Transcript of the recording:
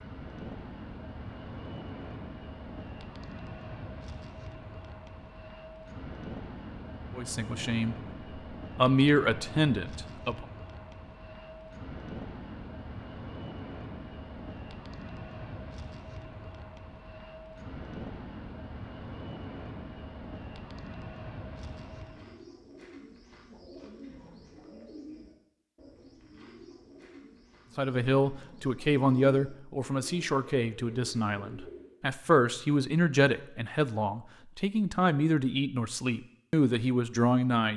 Voice sync with shame. A mere attendant. Side of a hill to a cave on the other, or from a seashore cave to a distant island. At first, he was energetic and headlong, taking time neither to eat nor sleep. He knew that he was drawing nigh